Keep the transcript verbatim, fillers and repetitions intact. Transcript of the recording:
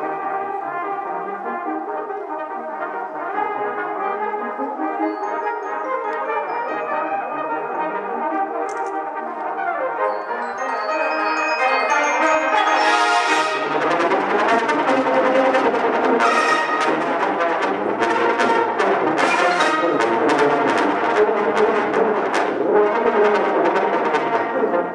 (no speech)